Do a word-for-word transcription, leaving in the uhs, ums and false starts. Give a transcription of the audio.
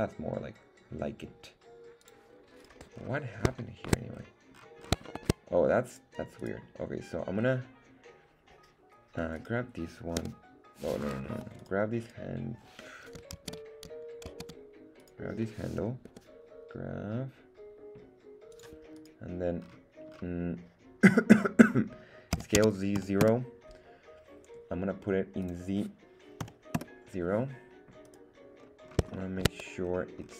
That's more like like it. What happened here anyway? Oh, that's that's weird. Okay, so I'm gonna uh, grab this one. Oh no, no, no, no. Grab this hand. Grab this handle. Grab. And then mm, scale Z zero. I'm gonna put it in Z zero. I want to make sure it's